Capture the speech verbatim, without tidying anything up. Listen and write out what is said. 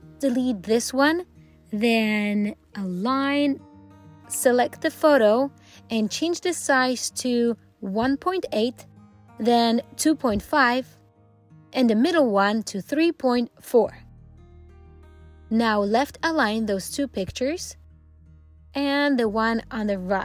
delete this one, then align, select the photo and change the size to one point eight, then two point five, and the middle one to three point four. Now left align those two pictures and the one on the right.